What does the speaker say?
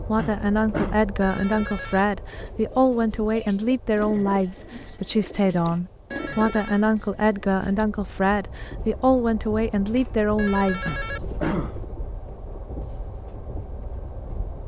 Mother and Uncle Edgar and Uncle Fred, they all went away and lived their own lives, but she stayed on. Mother and Uncle Edgar and Uncle Fred, they all went away and lived their own lives.